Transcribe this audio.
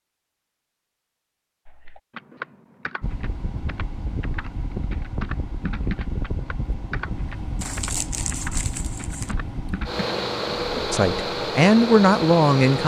And we're not long in